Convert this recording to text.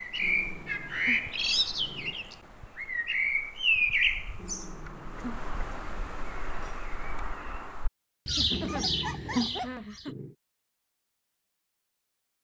(no speech)